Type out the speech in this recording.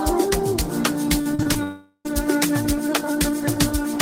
(no speech)